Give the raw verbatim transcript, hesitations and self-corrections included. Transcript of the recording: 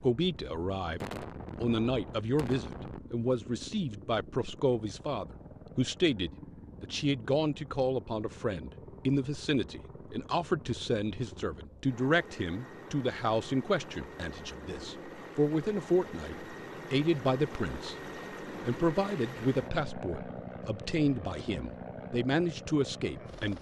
Kobita arrived on the night of your visit and was received by Proskovi's father, who stated that she had gone to call upon a friend in the vicinity and offered to send his servant to direct him to the house in question. Advantage of this, for within a fortnight, aided by the prince and provided with a passport obtained by him, they managed to escape and